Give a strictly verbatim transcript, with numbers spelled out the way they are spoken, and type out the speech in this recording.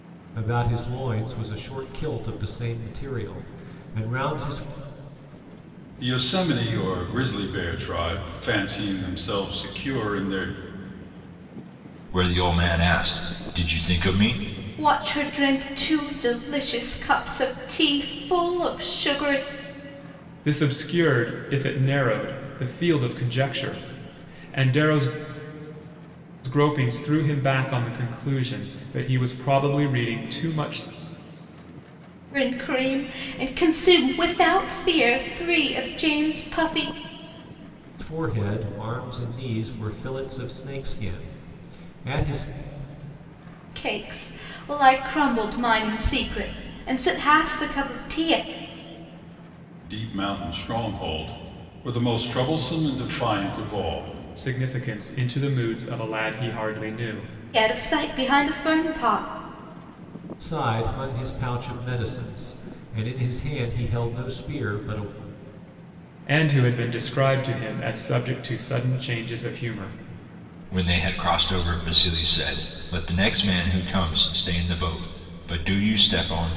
About his loins was a short kilt of the same material, and round his... The Yosemite or grizzly bear tribe, fancying themselves secure in their... Where the old man asked, "Did you think of me?" Watch her drink two delicious cups of tea full of sugar. This obscured, if it narrowed, the field of conjecture, and Darrow's gropings threw him back on the conclusion that he was probably reading too much and cream, and consumed without fear three of James Puffy. His forehead, arms, and knees were fillets of snakeskin. At his cakes, while I crumbled mine in secret, and set half the cup of tea at Deep Mountain stronghold were the most troublesome and defiant of all. Significance into the moods of a lad he hardly knew. Out of sight behind the fern pot. Side hung his pouch of medicines, and in his hand he held no spear but a... and who had been described to him as subject to sudden changes of humor. When they had crossed over, Vasily said, "Let the next man who comes stay in the boat, but do you step on